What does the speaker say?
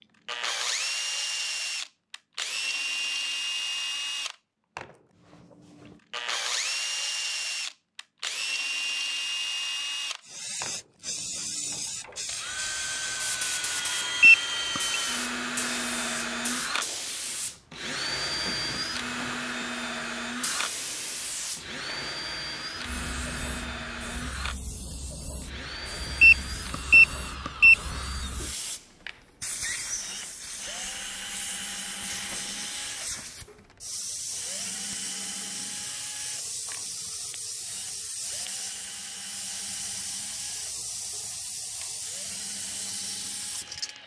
(no speech)